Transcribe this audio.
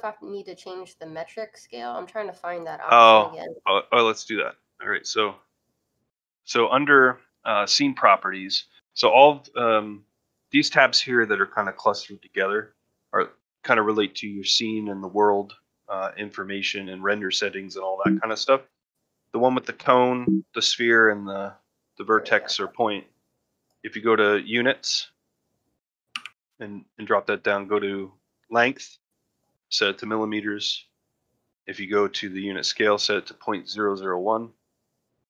need to change the metric scale. I'm trying to find that option again. Oh, let's do that. All right, so under scene properties, so all these tabs here that are kind of clustered together are kind of relate to your scene and the world information and render settings and all that kind of stuff. The one with the cone, the sphere, and the vertex or point, if you go to units and drop that down, go to length, set it to millimeters. If you go to the unit scale, set it to 0.001.